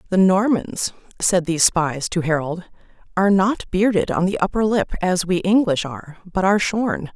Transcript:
"The Normans," said these spies to Harold, "are not bearded on the upper lip as we English are, but are shorn.